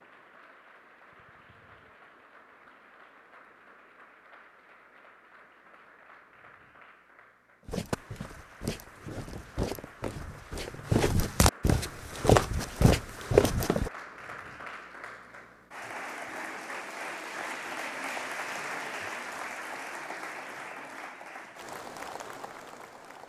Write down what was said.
(no speech)